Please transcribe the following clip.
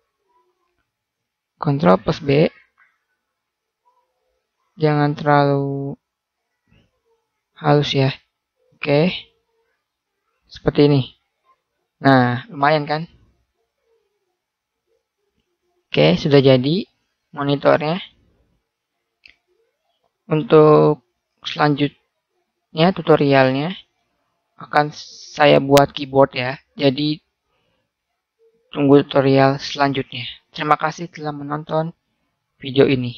Kontrol plus B. Jangan terlalu halus ya. Oke. Seperti ini. Nah, lumayan kan? Oke, sudah jadi monitornya. Untuk selanjutnya tutorialnya akan saya buat keyboard ya. Jadi tunggu tutorial selanjutnya. Terima kasih telah menonton video ini.